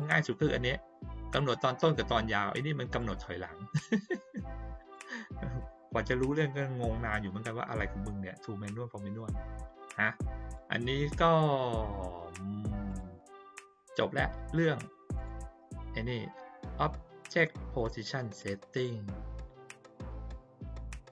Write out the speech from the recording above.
ง่ายสุดคืออันนี้กำหนดตอนต้นกับตอนยาวไอ้นี่มันกำหนดถอยหลัง กว่าจะรู้เรื่องก็งงนานอยู่เหมือนกันว่าอะไรของมึงเนี่ย to manual from manual ฮะอันนี้ก็จบแล้วเรื่องไอ้นี่ object position setting